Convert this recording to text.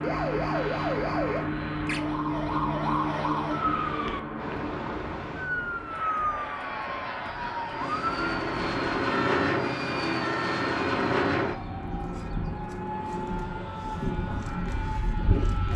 (no speech)